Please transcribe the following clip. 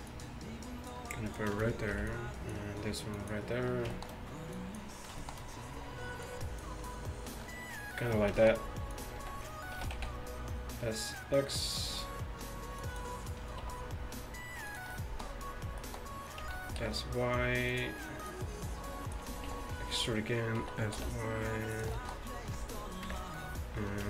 Gonna put it right there, and this one right there. Kind of like that. SX. SY. Extrude again. SY. And